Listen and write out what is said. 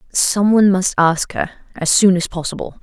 Someone must ask her as soon as possible.